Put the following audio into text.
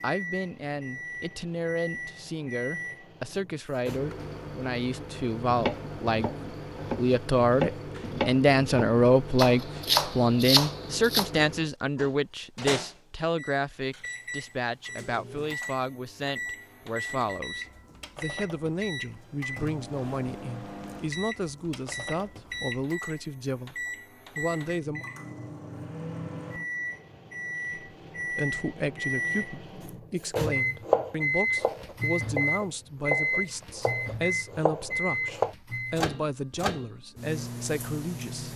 I've been an itinerant singer, a circus rider, when I used to vow like leotard and dance on a rope like London. Circumstances under which this telegraphic dispatch about Phileas Fogg was sent were as follows. The head of an angel, which brings no money in, is not as good as that of a lucrative devil. One day the and who acted a Cupid exclaimed, "Ring box" was denounced by the priests as an obstruction and by the jugglers as sacrilegious.